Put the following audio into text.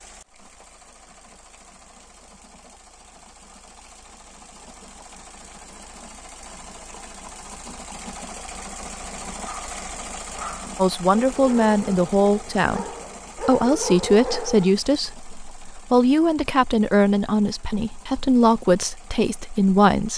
Most wonderful man in the whole town. Oh, I'll see to it, said Eustace. While you and the captain earn an honest penny, Captain Lockwood's taste in wines